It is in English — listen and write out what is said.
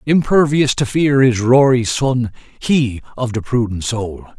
Impervious to fear is Rory's son, he of the prudent soul.